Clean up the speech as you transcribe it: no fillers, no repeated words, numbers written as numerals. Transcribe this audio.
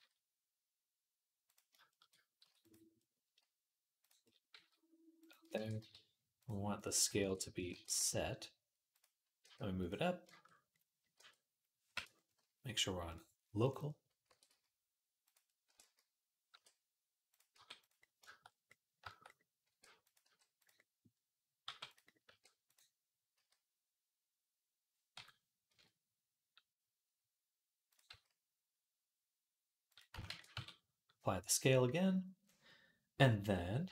There. We want the scale to be set. Then we move it up. Make sure we're on local. Apply the scale again, and then